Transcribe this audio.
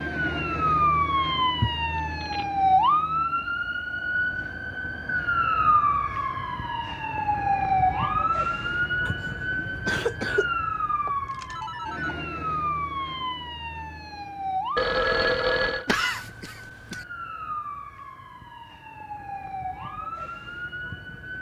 (no speech)